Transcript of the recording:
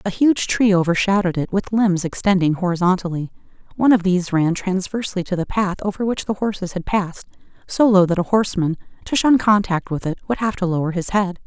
A huge tree overshadowed it, with limbs extending horizontally. One of these ran transversely to the path over which the horses had passed, so low that a horseman, to shun contact with it, would have to lower his head.